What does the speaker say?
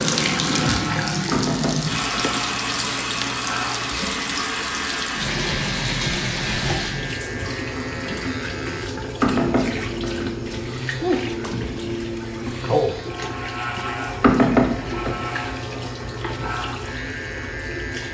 Cold.